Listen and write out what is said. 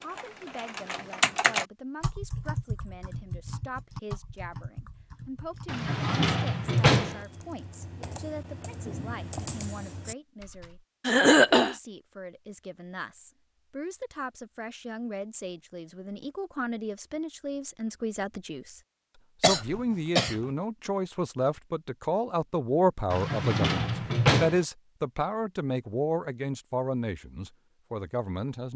Often he begged them to let him go, but the monkeys gruffly commanded him to stop his jabbering, and poked him with long sticks that had sharp points, so that the prince's life became one of great misery. The receipt for it is given thus. Bruise the tops of fresh young red sage leaves with an equal quantity of spinach leaves and squeeze out the juice. So viewing the issue, no choice was left but to call out the war power of the government. That is, the power to make war against foreign nations, for the government has